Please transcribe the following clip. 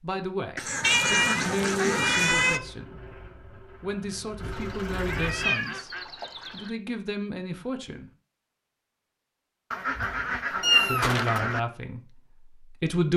By the way, this is merely a simple question. When these sort of people marry their sons, do they give them any fortune? Said Danglars, laughing. It would do